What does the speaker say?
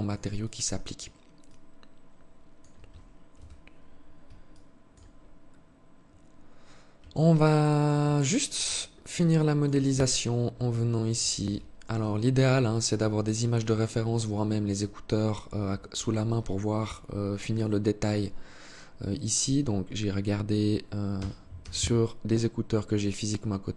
matériaux qui s'appliquent. On va juste finir la modélisation en venant ici. Alors l'idéal c'est d'avoir des images de référence, voire même les écouteurs sous la main pour voir finir le détail ici. Donc j'ai regardé sur des écouteurs que j'ai physiquement à côté.